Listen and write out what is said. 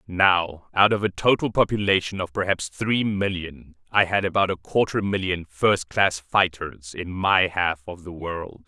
Now, out of a total population of perhaps 3 million, I had about 250,000 first-class fighters in my half of the world.